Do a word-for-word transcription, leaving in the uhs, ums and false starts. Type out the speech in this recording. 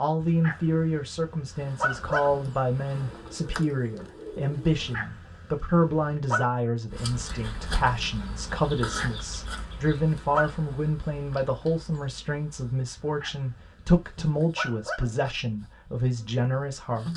all the inferior circumstances called by men superior, ambition, the purblind desires of instinct, passions, covetousness, driven far from Gwynplaine by the wholesome restraints of misfortune, took tumultuous possession of his generous heart.